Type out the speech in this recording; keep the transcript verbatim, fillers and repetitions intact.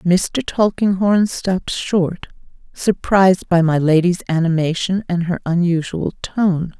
Mister Tulkinghorn stopped short, surprised by my lady's animation and her unusual tone.